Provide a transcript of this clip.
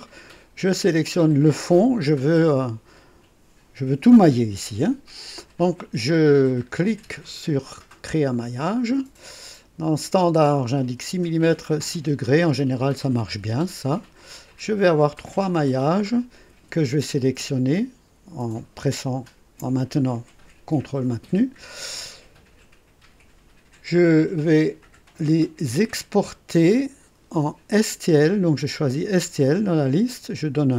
Je sélectionne le fond, je veux tout mailler ici, hein. Donc je clique sur créer un maillage. Dans standard, j'indique 6 mm 6 degrés, en général ça marche bien ça. Je vais avoir 3 maillages que je vais sélectionner en maintenant CTRL maintenu. Je vais les exporter en STL, donc je choisis STL dans la liste, je donne